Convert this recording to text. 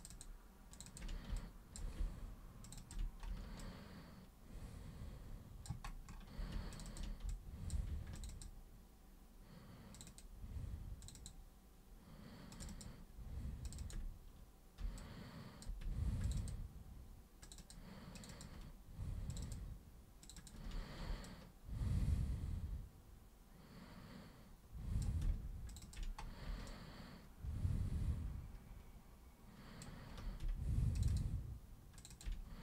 (no speech)